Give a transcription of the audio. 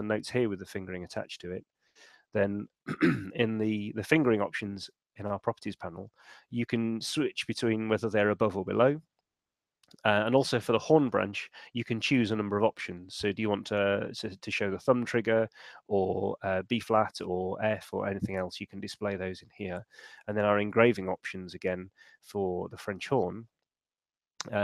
notes here with the fingering attached to it, then in the fingering options in our properties panel, you can switch between whether they're above or below. And also for the horn branch, you can choose a number of options. So do you want to show the thumb trigger, or B flat or F or anything else? You can display those in here. And then our engraving options again for the French horn.